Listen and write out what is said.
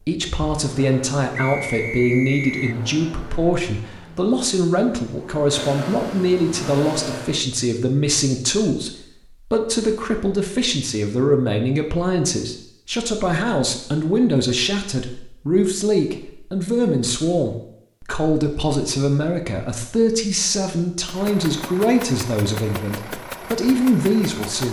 each part of the entire outfit being needed in due proportion, the loss in rental will correspond not merely to the lost efficiency of the missing tools, but to the crippled efficiency of the remaining appliances. Shut up a house and windows are shattered, roofs leak, and vermin swarm. Coal deposits of America are 37 times as great as those of England, but even these will soon